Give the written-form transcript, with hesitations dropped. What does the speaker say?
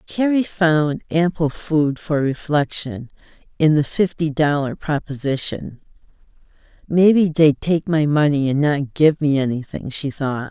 Carrie found ample food for reflection in the $50 proposition. Maybe they'd take my money and not give me anything, she thought.